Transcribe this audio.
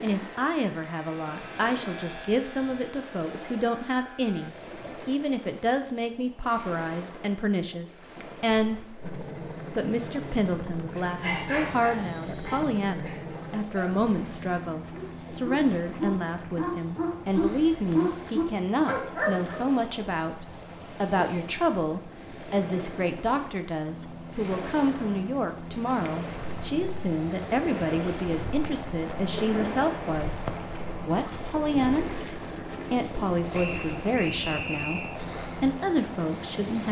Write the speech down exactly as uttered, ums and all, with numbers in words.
And if I ever have a lot, I shall just give some of it to folks who don't have any, even if it does make me pauperized and pernicious. And... But Mister Pendleton was laughing so hard now that Pollyanna, after a moment's struggle, surrendered and laughed with him. And believe me, he cannot know so much about, about your trouble as this great doctor does, who will come from New York tomorrow. She assumed that everybody would be as interested as she herself was. What, Pollyanna? Aunt Polly's voice was very sharp now. And other folks shouldn't have